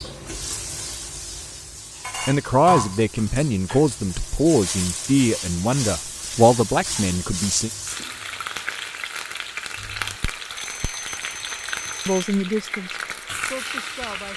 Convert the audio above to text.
And the cries of their companion caused them to pause in fear and wonder, while the black men could be seen in the distance.